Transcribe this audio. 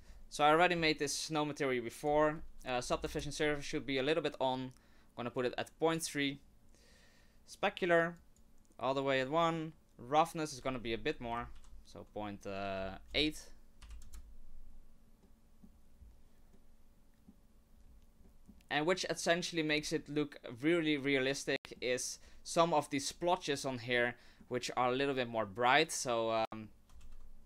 So I already made this snow material before. Subdivision surface should be a little bit on. I'm going to put it at 0.3. Specular, all the way at 1. Roughness is going to be a bit more, so 0.8. And which essentially makes it look really realistic is some of these splotches on here, which are a little bit more bright. So